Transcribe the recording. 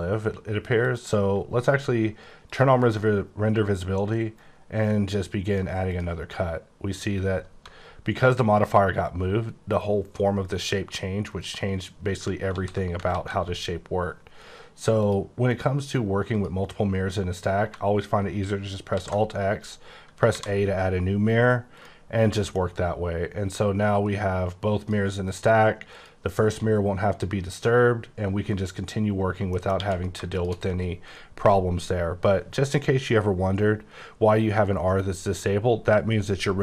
it appears. So let's actually turn on render visibility and just begin adding another cut. We see that because the modifier got moved, the whole form of the shape changed, which changed basically everything about how this shape worked. So when it comes to working with multiple mirrors in a stack, I always find it easier to just press Alt-X, press A to add a new mirror, and just work that way. And so now we have both mirrors in the stack. The first mirror won't have to be disturbed, and we can just continue working without having to deal with any problems there. But just in case you ever wondered why you have an R that's disabled, that means that your